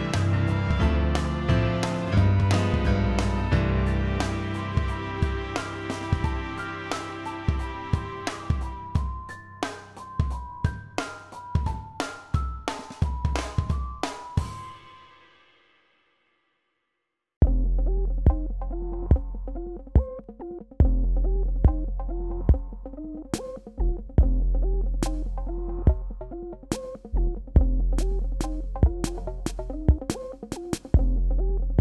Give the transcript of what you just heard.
(no speech)